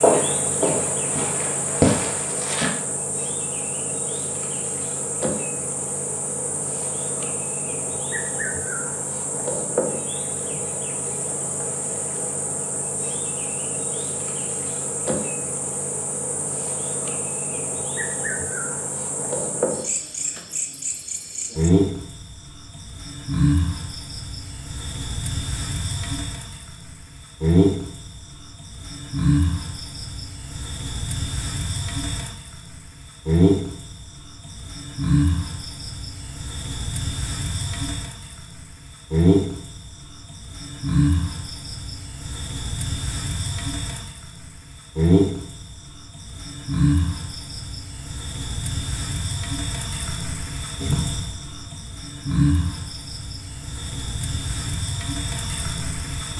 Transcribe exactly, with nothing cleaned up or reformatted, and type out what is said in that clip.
(no speech)